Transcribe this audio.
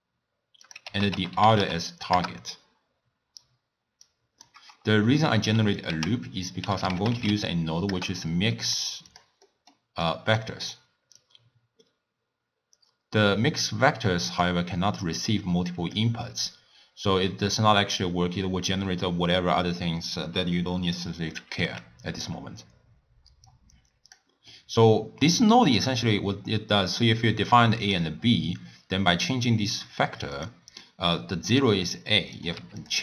and the other as target. The reason I generate a loop is because I'm going to use a node which is mix vectors. The mixed vectors, however, cannot receive multiple inputs, so it does not actually work. It will generate whatever other things that you don't necessarily care at this moment. So this node essentially what it does, so if you define A and B, then by changing this factor, the 0 is A. If